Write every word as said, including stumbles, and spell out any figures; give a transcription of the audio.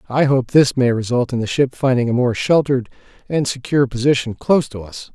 I hope this may result in the ship finding a more sheltered and secure position close to us.